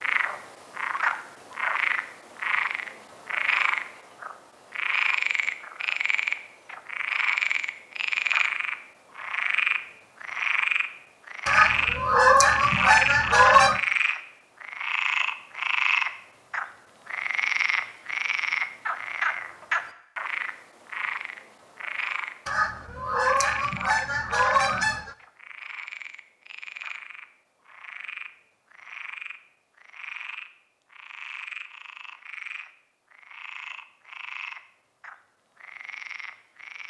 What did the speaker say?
(no speech)